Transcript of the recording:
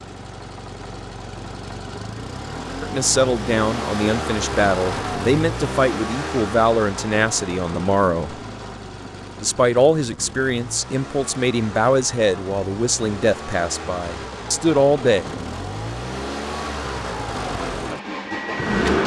Darkness settled down on the unfinished battle. They meant to fight with equal valor and tenacity on the morrow. Despite all his experience, impulse made him bow his head while the whistling death passed by. Stood all day.